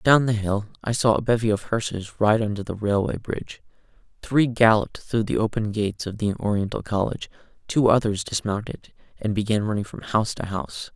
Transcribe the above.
Down the hill, I saw a bevy of hearses ride under the railway bridge. 3 galloped through the open gates of the Oriental College, 2 others dismounted and began running from house to house.